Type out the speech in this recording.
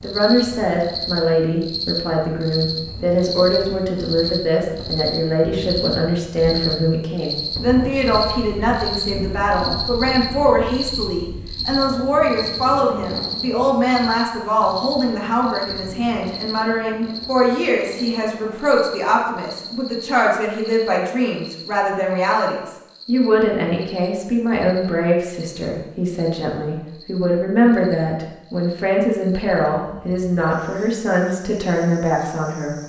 "The runner said, my lady," replied the groom, "that his orders were to deliver this, and that your ladyship would understand from whom it came." Then Theodulf heeded nothing save the battle, but ran forward hastily, and those warriors followed him, the old man last of all, holding the hauberk in his hand, and muttering, "For years he has reproached the optimist with the charge that he lived by dreams rather than realities." "You would in any case be my own brave sister," he said gently, "who would remember that, when France is in peril, it is not for her sons to turn their backs on her."